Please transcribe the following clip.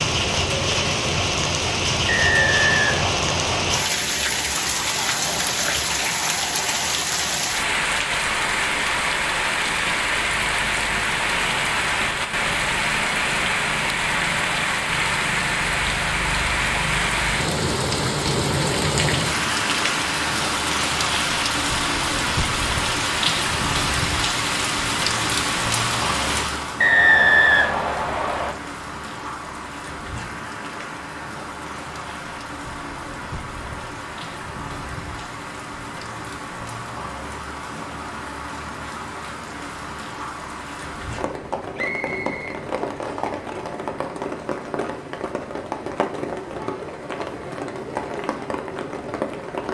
(no speech)